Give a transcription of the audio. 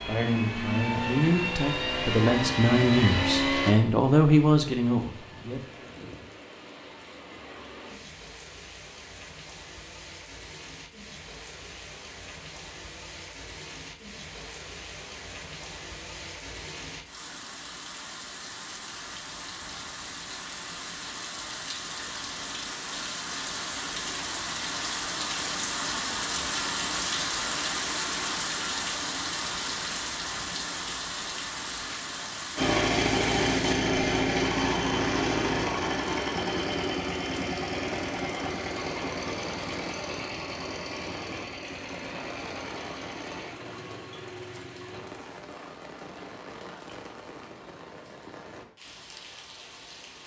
And he attacked for the last 9 years. And although he was getting old, yet...